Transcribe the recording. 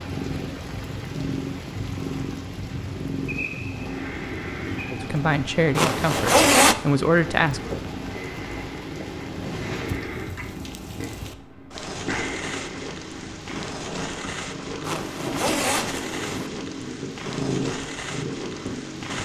To combine charity and comfort, and was ordered to ask for it.